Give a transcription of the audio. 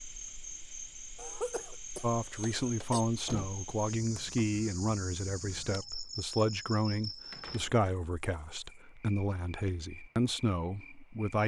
Soft, recently fallen snow clogging the ski and runners at every step, the sludge groaning, the sky overcast, and the land hazy. And snow, with